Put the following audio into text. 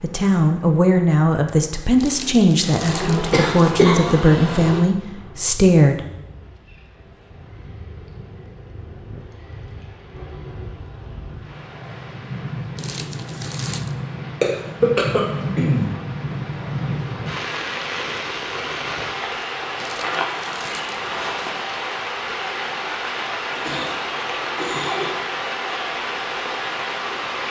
The town, aware now of the stupendous change that had come to the fortunes of the Burton family, stared.